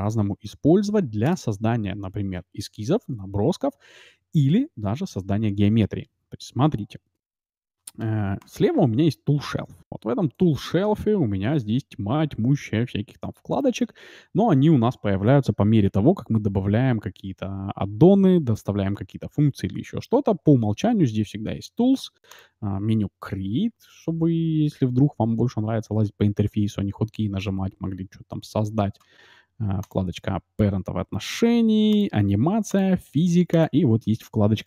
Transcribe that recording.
по-разному использовать для создания, например, эскизов, набросков или даже создания геометрии. То есть смотрите. Слева у меня есть Toolshelf. Вот в этом Toolshelf у меня здесь тьмущая всяких там вкладочек, но они у нас появляются по мере того, как мы добавляем какие-то аддоны, доставляем какие-то функции или еще что-то. По умолчанию здесь всегда есть Tools, меню Create, чтобы, если вдруг вам больше нравится лазить по интерфейсу, а не хоткей нажимать, могли что-то там создать. Вкладочка парентовые отношений, анимация, физика, и вот есть вкладочка